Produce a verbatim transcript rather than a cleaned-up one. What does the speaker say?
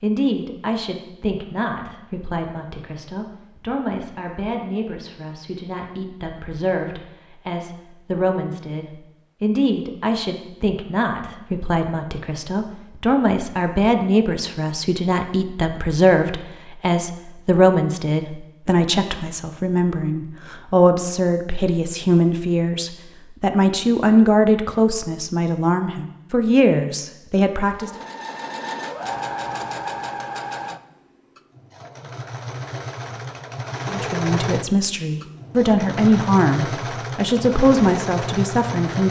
"Indeed I should think not," replied Monte Cristo. "Dormice are bad neighbors for us who do not eat them preserved, as the Romans did." "Indeed I should think not," replied Monte Cristo. "Dormice are bad neighbors for us who do not eat them preserved, as the Romans did." Then I checked myself, remembering, oh, absurd, piteous human fears, that my too unguarded closeness might alarm him. For years they had practiced. Entering into its mystery, never done her any harm. I should suppose myself to be suffering from